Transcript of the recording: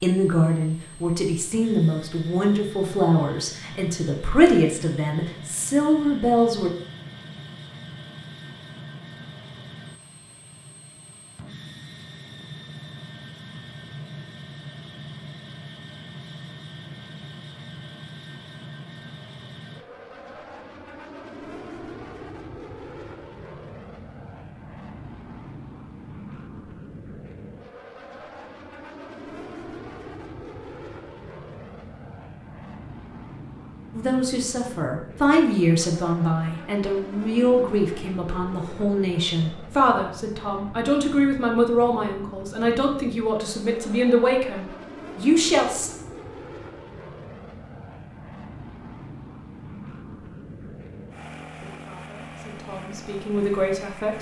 In the garden were to be seen the most wonderful flowers, and to the prettiest of them silver bells were those who suffer. 5 years had gone by, and a real grief came upon the whole nation. "Father," said Tom, "I don't agree with my mother or my uncles, and I don't think you ought to submit to being the Waker." "You shall said Tom, speaking with a great affect.